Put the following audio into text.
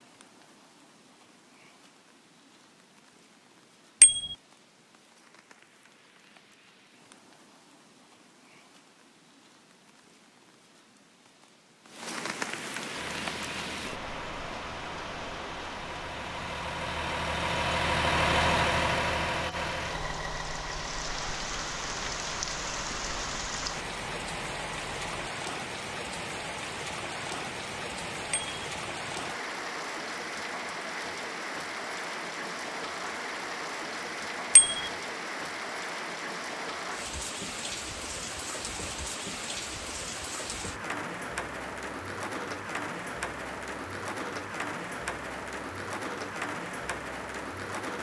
(no speech)